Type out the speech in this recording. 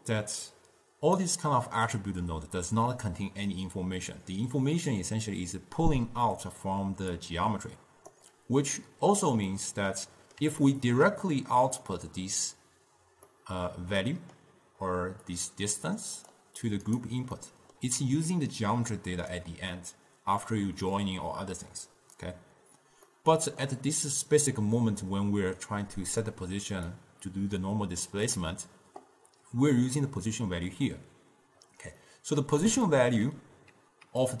that all this kind of attribute node does not contain any information. The information essentially is pulling out from the geometry, which also means that if we directly output this value or this distance to the group input, it's using the geometry data at the end after you joining or other things. Okay, but at this specific moment when we're trying to set the position to do the normal displacement, we're using the position value here. Okay, so the position value of